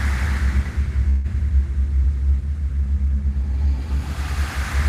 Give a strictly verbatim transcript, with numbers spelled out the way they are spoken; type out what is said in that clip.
(no speech)